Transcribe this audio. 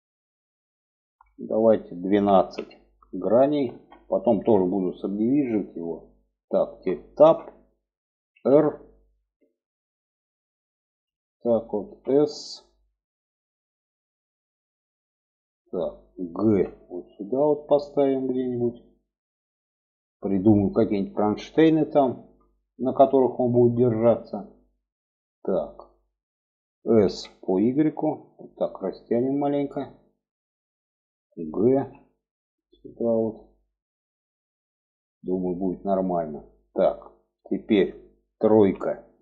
Давайте 12 граней. Потом тоже буду сабдивижить его. Так, теперь Tab, R. Так вот, S. Так, G. Вот сюда вот поставим где-нибудь. Придумаю какие-нибудь кронштейны там, на которых он будет держаться. Так. S по Y. Вот так растянем маленько. G. Сюда вот. Думаю, будет нормально. Так, теперь тройка